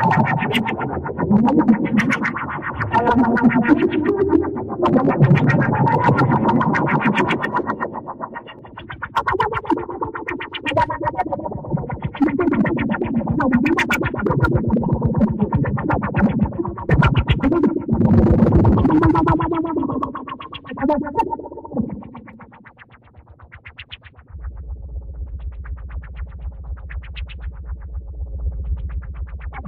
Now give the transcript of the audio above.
(no speech)